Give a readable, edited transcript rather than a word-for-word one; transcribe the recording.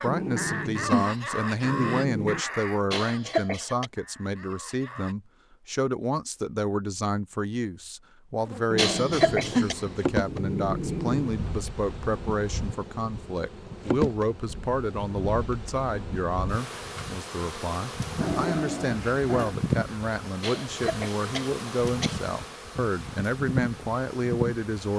brightness of these arms and the handy way in which they were arranged in the sockets made to receive them showed at once that they were designed for use, while the various other fixtures of the cabin and docks plainly bespoke preparation for conflict. "Wheel rope is parted on the larboard side, Your Honor," was the reply. "I understand very well that Captain Rattling wouldn't ship me where he wouldn't go himself." Heard, and every man quietly awaited his orders.